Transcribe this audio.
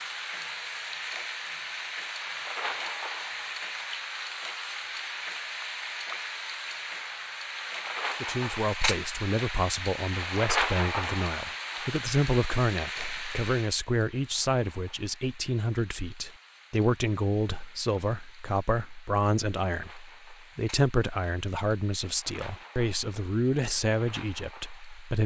The tombs well placed whenever possible on the west bank of the Nile. Look at the Temple of Karnak, covering a square each side of which is 1,800 feet. They worked in gold, silver, copper, bronze, and iron. They tempered iron to the hardness of steel, a trace of the rude, savage Egypt, but had